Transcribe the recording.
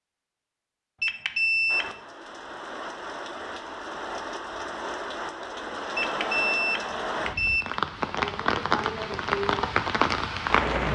(no speech)